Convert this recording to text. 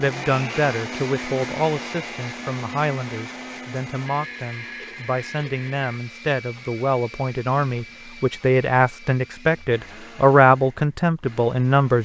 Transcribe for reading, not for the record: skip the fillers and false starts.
have done better to withhold all assistance from the Highlanders than to mock them by sending them, instead of the well-appointed army which they had asked and expected, a rabble contemptible in numbers